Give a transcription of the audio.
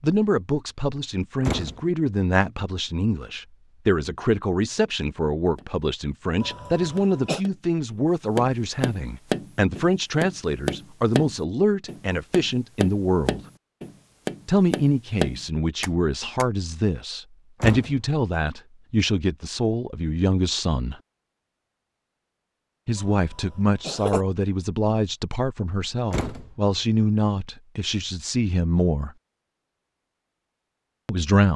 The number of books published in French is greater than that published in English. There is a critical reception for a work published in French that is one of the few things worth a writer's having. And the French translators are the most alert and efficient in the world. Tell me any case in which you were as hard as this, and if you tell that, you shall get the soul of your youngest son. His wife took much sorrow that he was obliged to part from herself, while she knew not if she should see him more. He was drowned.